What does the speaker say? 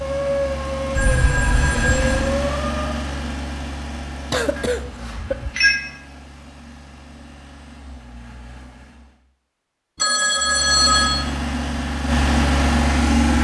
(no speech)